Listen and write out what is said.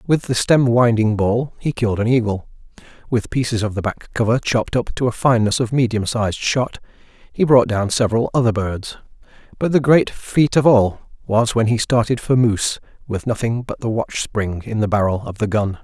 With the stem winding ball, he killed an eagle. With pieces of the back cover chopped up to a fineness of medium-sized shot, he brought down several other birds. But the great feat of all was when he started for moose, with nothing but the watch spring in the barrel of the gun.